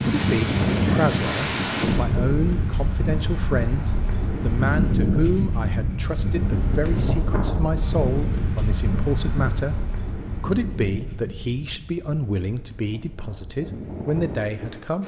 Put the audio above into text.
Could it be Crasweller, my own confidential friend, the man to whom I had trusted the very secrets of my soul on this important matter? Could it be that he should be unwilling to be deposited when the day had come?